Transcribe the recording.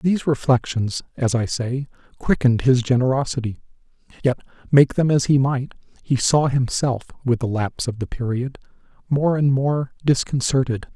These reflections, as I say, quickened his generosity. Yet, make them as he might, he saw himself, with the lapse of the period, more and more disconcerted